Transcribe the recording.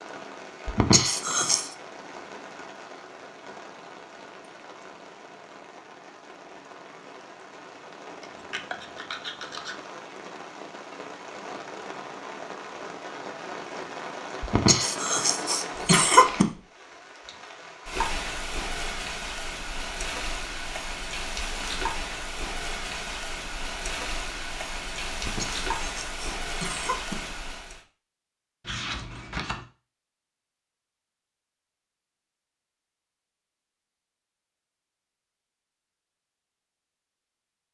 (no speech)